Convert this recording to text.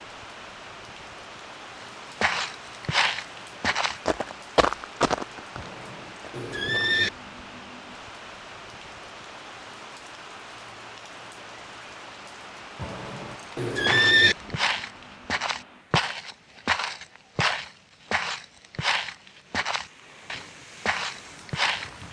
(no speech)